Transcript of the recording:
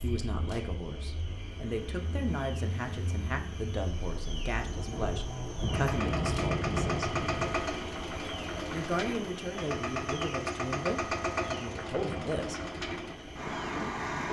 He was not like a horse. And they took their knives and hatchets and hacked the dumb horse and gashed his flesh and cut him into small pieces. Your guardian returned over you to give us to him, but you told him this.